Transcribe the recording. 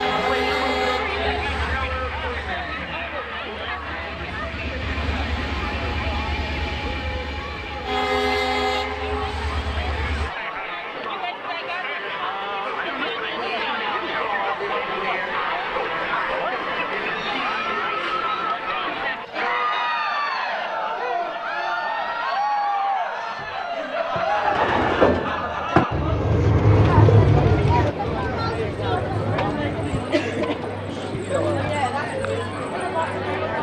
(no speech)